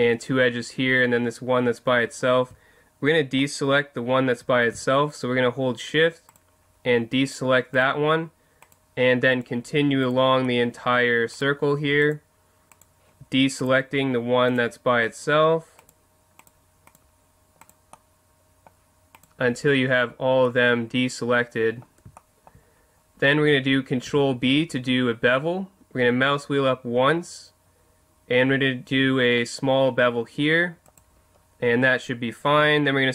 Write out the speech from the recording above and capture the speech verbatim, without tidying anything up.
and two edges here, and then this one that's by itself. We're going to deselect the one that's by itself, so we're going to hold shift and deselect that one, and then continue along the entire circle here, deselecting the one that's by itself until you have all of them deselected. Then we're going to do control B to do a bevel. We're going to mouse wheel up once, and we're going to do a small bevel here, and that should be fine. Then we're going to